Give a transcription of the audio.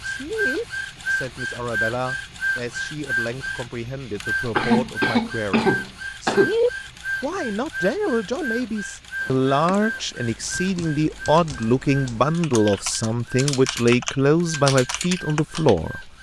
"Me?" said Miss Arabella, as she at length comprehended the purport of my query. "Sleep? Why, not General John Mabie's." A large and exceedingly odd-looking bundle of something which lay close by my feet on the floor.